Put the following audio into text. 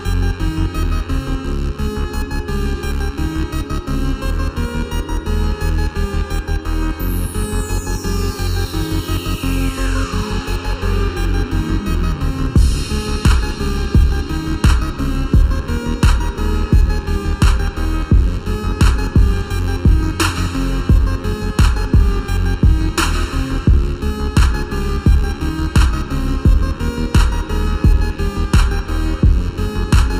(no speech)